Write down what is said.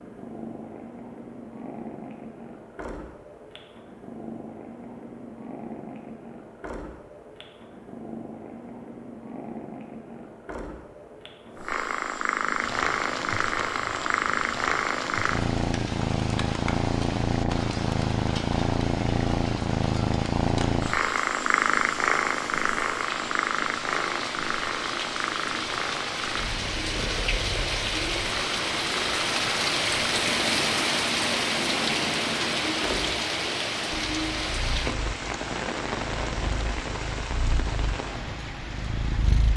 (no speech)